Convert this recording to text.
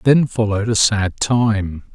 Then followed a sad time.